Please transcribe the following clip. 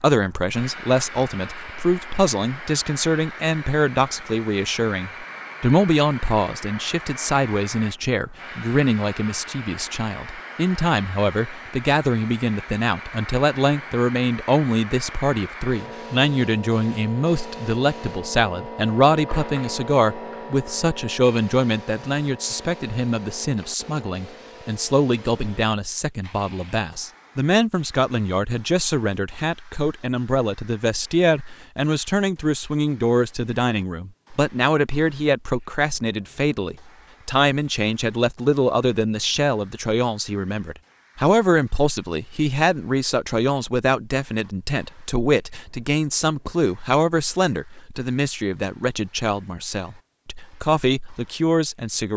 Other impressions, less ultimate, proved puzzling, disconcerting, and paradoxically reassuring. De Morbihan paused and shifted sideways in his chair, grinning like a mischievous child. In time, however, the gathering began to thin out, until at length there remained only this party of 3. Lanyard enjoying a most delectable salad, and Roddy puffing a cigar with such a show of enjoyment that Lanyard suspected him of the sin of smuggling, and slowly gulping down a second bottle of Bass. The man from Scotland Yard had just surrendered hat, coat, and umbrella to the vestiaire, and was turning through swinging doors to the dining room. But now it appeared he had procrastinated fatally. Time and change had left little other than the shell of the Troyens he remembered. However impulsively, he hadn't resought Troyens without definite intent, to wit, to gain some clue, however slender, to the mystery of that wretched child Marcel. Coffee, liqueurs, and cigarettes